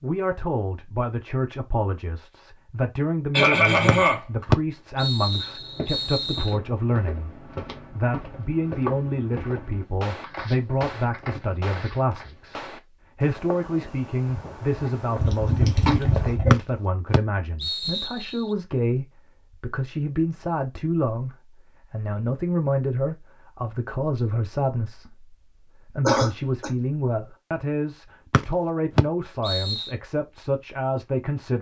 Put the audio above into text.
We are told by the church apologists that during the Middle Ages the priests and monks kept up the torch of learning, that, being the only literate people, they brought back the study of the classics. Historically speaking, this is about the most impudent statement that one could imagine. Natasha was gay because she had been sad too long, and now nothing reminded her of the cause of her sadness, and because she was feeling well. That is, to tolerate no science except such as they consider